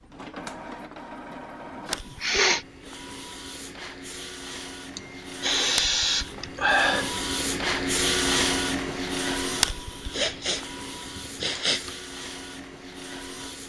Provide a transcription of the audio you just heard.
(no speech)